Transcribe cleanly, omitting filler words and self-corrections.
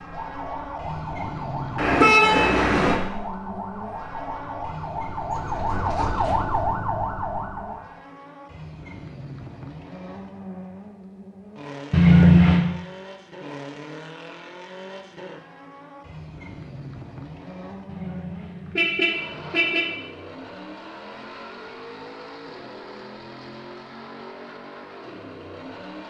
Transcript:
(no speech)